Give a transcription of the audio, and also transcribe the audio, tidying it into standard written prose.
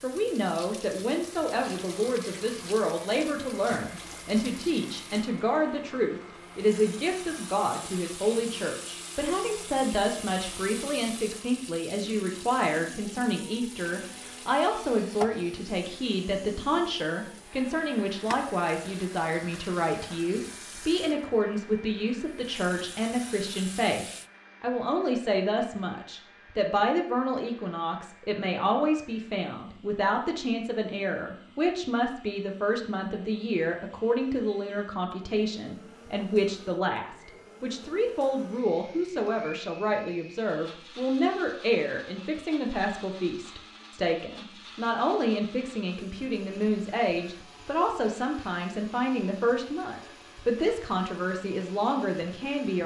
For we know that whensoever the lords of this world labor to learn, and to teach, and to guard the truth, it is a gift of God to his holy church. But having said thus much briefly and succinctly as you require concerning Easter, I also exhort you to take heed that the tonsure, concerning which likewise you desired me to write to you, be in accordance with the use of the church and the Christian faith. I will only say thus much, that by the vernal equinox it may always be found, without the chance of an error, which must be the first month of the year according to the lunar computation, and which the last. Which threefold rule whosoever shall rightly observe will never err in fixing the Paschal feast, Staken, not only in fixing and computing the moon's age, but also sometimes in finding the first month. But this controversy is longer than can be